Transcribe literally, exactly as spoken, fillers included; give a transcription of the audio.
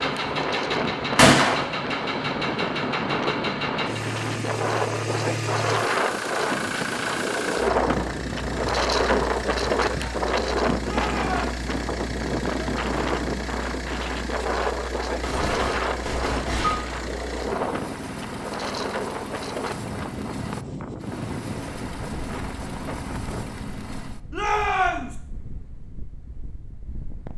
(no speech)